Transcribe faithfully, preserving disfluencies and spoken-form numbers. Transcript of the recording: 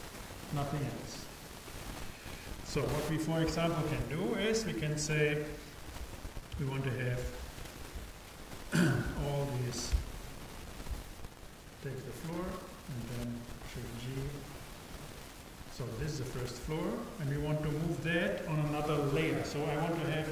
nothing else. So what we, for example, can do is we can say we want to have all these, take the floor and then shift G. So this is the first floor, and we want to move that on another layer. So I want to have